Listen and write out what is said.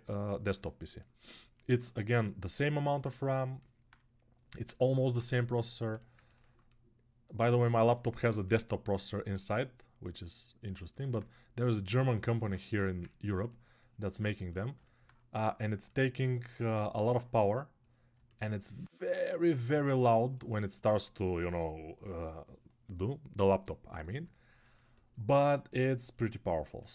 desktop PC. It's again the same amount of RAM. It's almost the same processor. By the way, my laptop has a desktop processor inside, which is interesting, but there is a German company here in Europe that's making them, and it's taking a lot of power, and it's very, very loud when it starts to, you know, do the laptop, I mean, but it's pretty powerful.